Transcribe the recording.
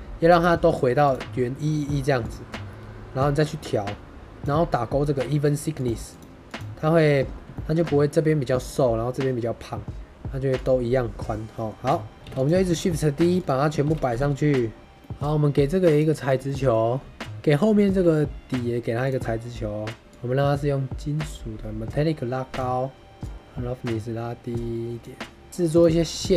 要让它都回到原111这样子，然后你再去调，然后打勾这个 even thickness， 它就不会这边比较瘦，然后这边比较胖，它就会都一样宽。好，我们就一直 Shift D 把它全部摆上去。好，我们给这个一个材质球，给后面这个底也给它一个材质球。我们让它是用金属的 metallic 拉高 ，roughness 拉低一点，制作一些线。